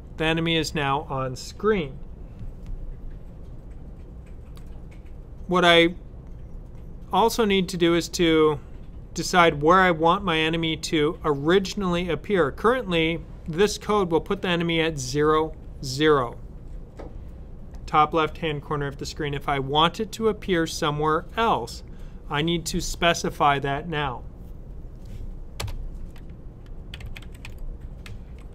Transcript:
The enemy is now on screen. What I also need to do is to decide where I want my enemy to originally appear. Currently, this code will put the enemy at 0, 0. Top left-hand corner of the screen. If I want it to appear somewhere else, I need to specify that now.